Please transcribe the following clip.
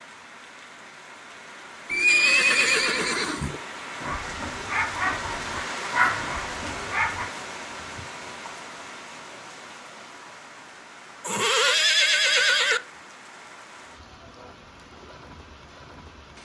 (no speech)